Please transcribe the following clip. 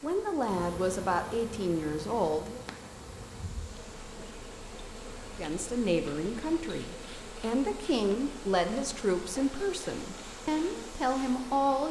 When the lad was about 18 years old, against a neighboring country, and the king led his troops in person, and tell him all